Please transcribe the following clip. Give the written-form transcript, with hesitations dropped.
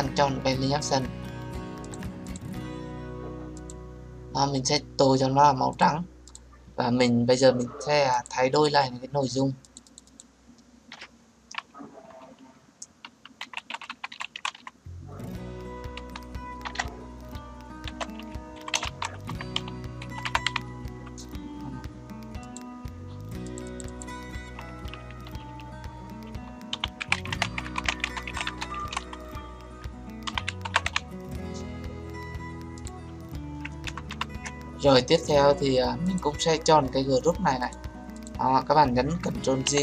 สัญจรไประยะสั้นmình sẽ tô cho nó là màu trắng và bây giờ mình sẽ thay đổi lại cái nội dung. Rồi tiếp theo thì mình cũng sẽ chọn cái group này. Đó, các bạn nhấn Ctrl G